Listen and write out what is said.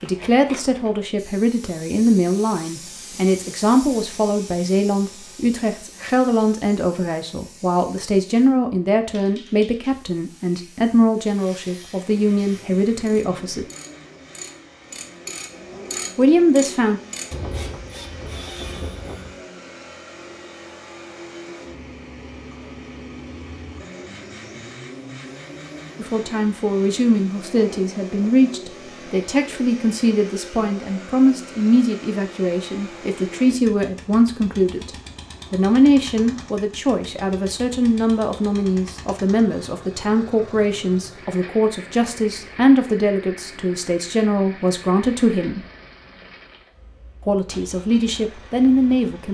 It declared the stadholdership hereditary in the male line, and its example was followed by Zeeland, Utrecht, Gelderland and Overijssel, while the States General in their turn made the captain and admiral generalship of the Union hereditary offices. William thus found before time for resuming hostilities had been reached, they tactfully conceded this point and promised immediate evacuation if the treaty were at once concluded. The nomination, or the choice out of a certain number of nominees of the members of the town corporations, of the courts of justice and of the delegates to the States General, was granted to him. Qualities of leadership then in the naval